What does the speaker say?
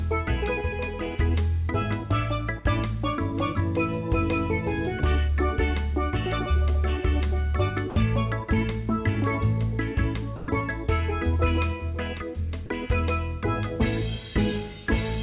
(no speech)